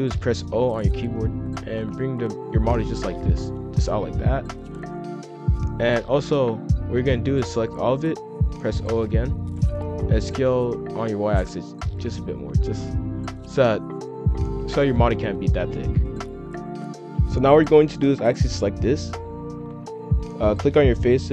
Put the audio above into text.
is press O on your keyboard and bring your model just like this, just out like that. And also what you're gonna do is select all of it, press O again, and scale on your y-axis just a bit more, just so your model can't be that thick. So now what we're going to do is actually select this, click on your faces.